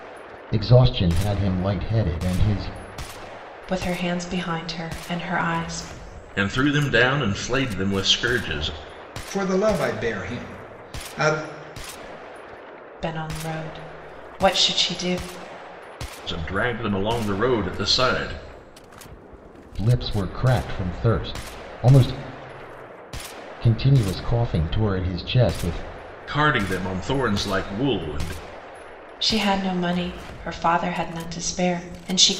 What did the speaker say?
Exhaustion had him lightheaded, and his... With her hands behind her, and her eyes. And threw them down and flayed them with scourges. For the love I bear him. Been on the road. What should she do? So drag them along the road at the side. Lips were cracked from thirst. Almost continuous coughing tore at his chest with... Carding them on thorns like wool. She had no money. Her father had none to spare, and she